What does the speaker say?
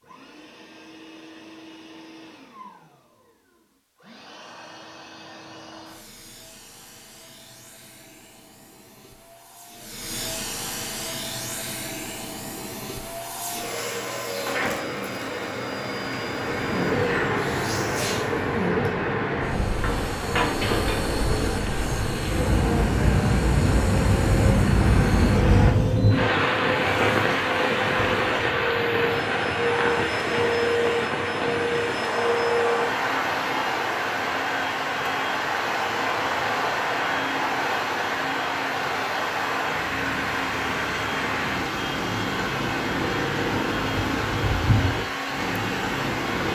(no speech)